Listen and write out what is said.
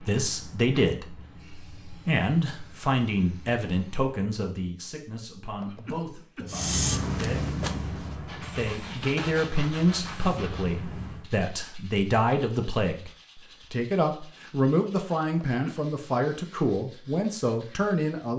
This they did, and finding evident tokens of the sickness upon both the bodies of the dead, they gave their opinions publicly that they died of the plague. Take it up, remove the frying pan from the fire to cool, when so turn in a